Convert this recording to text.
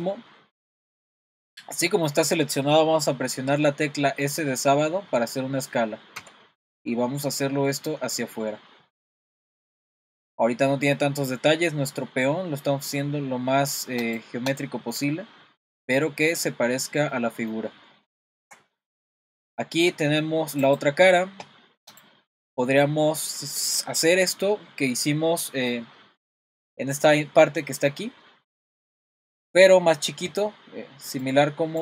Así como está seleccionado, vamos a presionar la tecla S de sábado para hacer una escala. Y vamos a hacerlo esto hacia afuera. Ahorita no tiene tantos detalles, nuestro peón lo estamos haciendo lo más geométrico posible, pero que se parezca a la figura. Aquí tenemos la otra cara. Podríamos hacer esto que hicimos en esta parte que está aquí, pero más chiquito, similar como